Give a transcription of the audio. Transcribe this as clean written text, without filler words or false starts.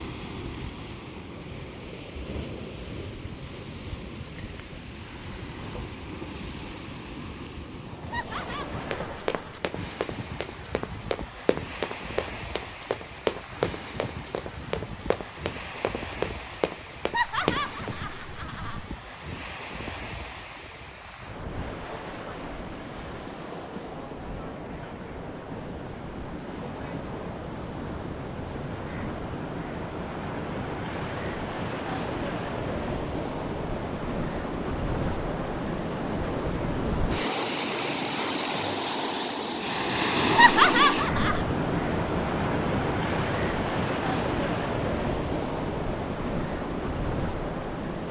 (no speech)